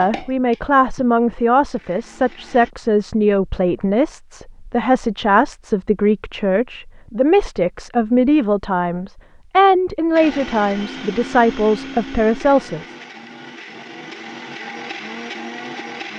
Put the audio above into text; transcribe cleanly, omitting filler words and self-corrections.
We may class among theosophists such sects as Neoplatonists, the Hesychasts of the Greek Church, the mystics of medieval times, and, in later times, the disciples of Paracelsus.